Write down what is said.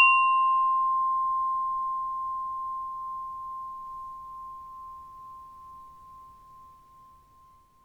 (no speech)